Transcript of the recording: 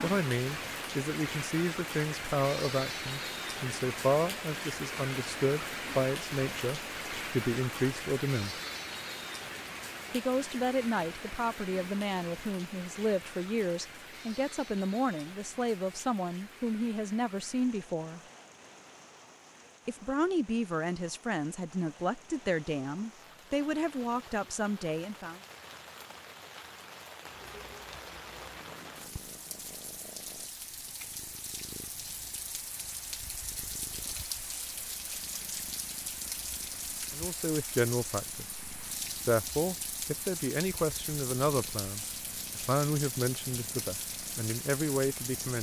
What I mean is that we conceive the thing's power of action insofar as this is understood by its nature to be increased or diminished. He goes to bed at night, the property of the man with whom he has lived for years, and gets up in the morning, the slave of someone whom he has never seen before. If Brownie Beaver and his friends had neglected their dam, they would have walked up some day and found... and also with general practice. Therefore, if there be any question of another plan, the plan we have mentioned is the best, and in every way to be commended.